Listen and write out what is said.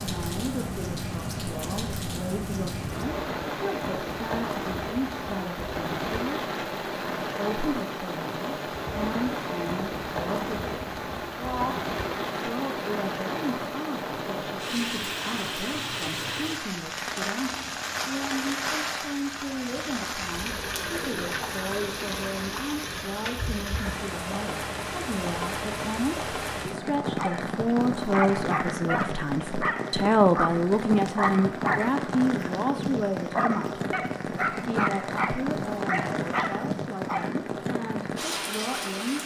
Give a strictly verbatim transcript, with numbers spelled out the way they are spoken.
Aí você vai colocar dois local, você está fazendo para open the file and then open it. Well, so we are getting out that you think it's out of this from thinking it today. When you first time to live in the town, you will story for going on, try to make him feel right. Stretched the four toes of his left hind foot. Tell by looking at her and grabbed the lost away with her mouth. He let two on the shelf like him and put raw in